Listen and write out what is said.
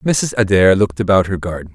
Mrs. Adair looked about her garden.